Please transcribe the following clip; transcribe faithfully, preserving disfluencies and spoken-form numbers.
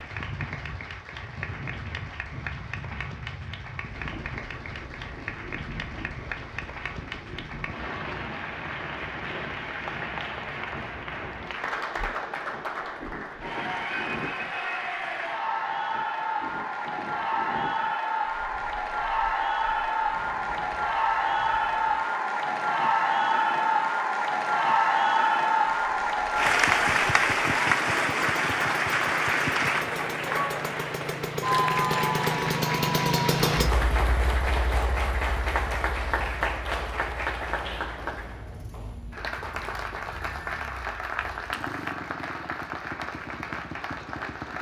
(no speech)